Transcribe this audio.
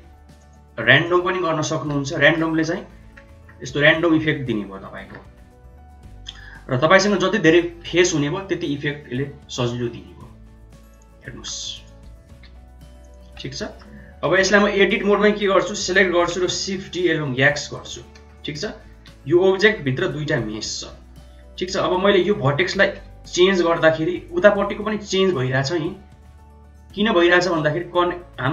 random पनि गर्न सक्नुहुन्छ र्यान्डमले चाहिँ यस्तो र्यान्डम इफेक्ट दिने भयो तपाईको र तपाईसँग जति धेरै फेस हुने भयो त्यति इफेक्ट यसले सजिलो दिने भयो हेर्नुस् ठीक छ अब यसलाई म एडिट मोडमा के गर्छु सिलेक्ट गर्छु र शिफ्ट डी एलोङ एक्स गर्छु ठीक छ यो ऑब्जेक्ट भित्र दुईटा मेश छ ठीक छ अब मैले यो भर्टेक्सलाई चेन्ज गर्दाखेरि उतापट्टिको पनि चेन्ज भइराछ नि किन भइराछ भन्दाखेरि